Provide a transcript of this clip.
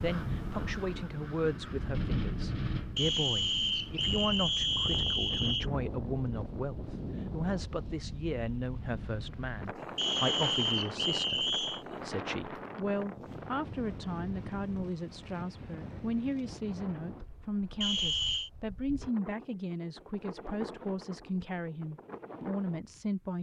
then punctuating her words with her fingers. Dear boy, if you are not critical to enjoy a woman of wealth, who has but this year known her first man, I offer you a sister, said she. Well, after a time the Cardinal is at Strasbourg, when he receives a note from the Countess that brings him back again as quick as post horses can carry him, ornaments sent by